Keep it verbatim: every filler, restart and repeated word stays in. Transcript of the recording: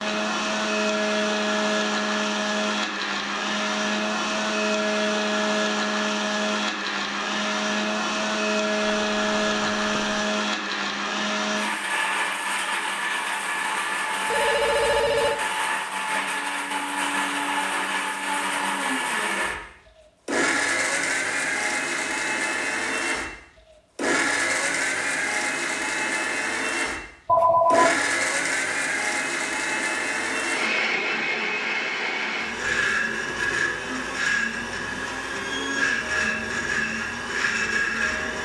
(no speech)